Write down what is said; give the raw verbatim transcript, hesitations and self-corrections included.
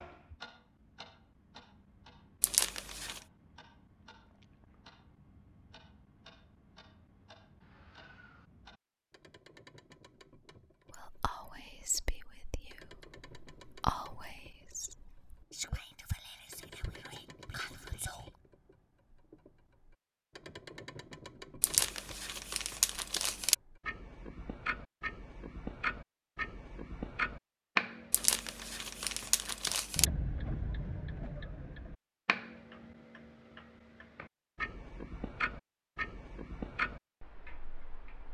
will always be with you. Always.